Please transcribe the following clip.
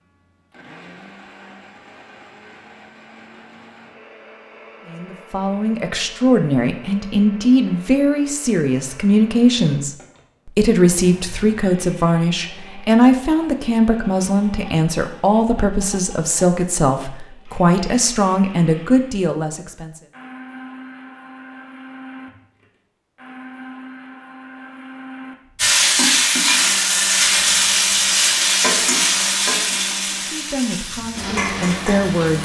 The following extraordinary and indeed very serious communications. It had received 3 coats of varnish, and I found the cambric muslin to answer all the purposes of silk itself, quite as strong and a good deal less expensive. Treat them with kind and fair words